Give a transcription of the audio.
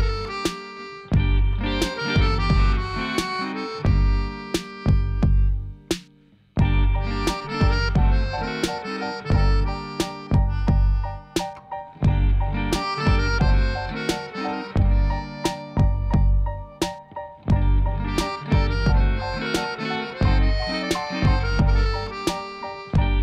(no speech)